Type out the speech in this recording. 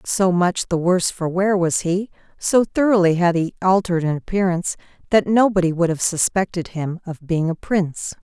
So much the worse for wear was he, so thoroughly had he altered in appearance, that nobody would have suspected him of being a prince.